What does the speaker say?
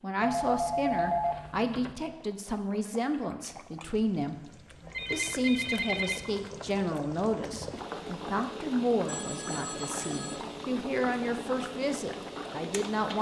When I saw Skinner, I detected some resemblance between them. This seems to have escaped general notice, but Dr. Moore was not deceived. You here on your first visit. I did not want